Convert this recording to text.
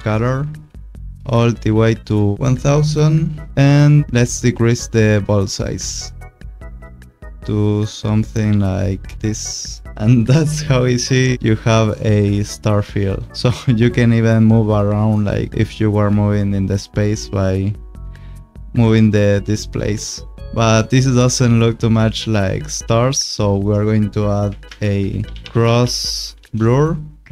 scatter all the way to 1000, and let's decrease the ball size to something like this. And that's how easy you have a star field. So you can even move around, like if you were moving in the space by moving the displays. But this doesn't look too much like stars, so we're going to add a cross blur